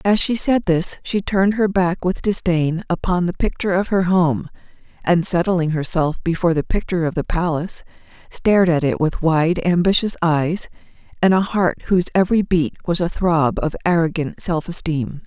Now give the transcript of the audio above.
As she said this, she turned her back with disdain upon the picture of her home, and settling herself before the picture of the palace, stared at it with wide, ambitious eyes, and a heart whose every beat was a throb of arrogant self-esteem.